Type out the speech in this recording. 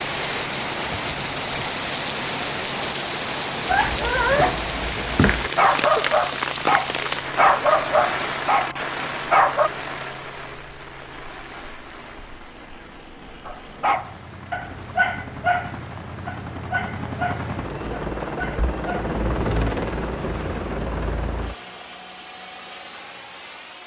(no speech)